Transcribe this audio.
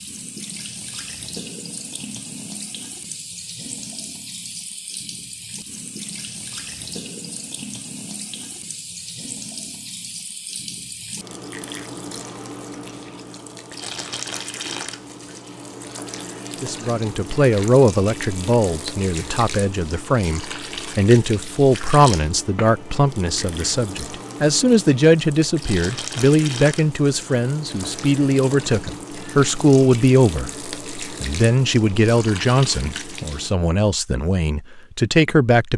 This brought into play a row of electric bulbs near the top edge of the frame, and into full prominence the dark plumpness of the subject. As soon as the judge had disappeared, Billy beckoned to his friends, who speedily overtook him. Her school would be over, and then she would get Elder Johnson, or someone else than Wayne, to take her back to